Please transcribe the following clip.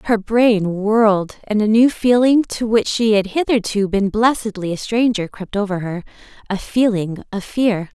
Her brain whirled, and a new feeling to which she had hitherto been blessedly a stranger crept over her, a feeling of fear.